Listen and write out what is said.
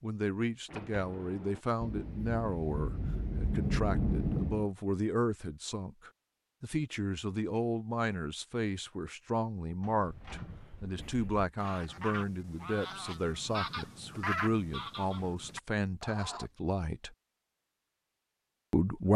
When they reached the gallery, they found it narrower and contracted above where the earth had sunk. The features of the old miner's face were strongly marked, and his 2 black eyes burned in the depths of their sockets with a brilliant, almost fantastic light.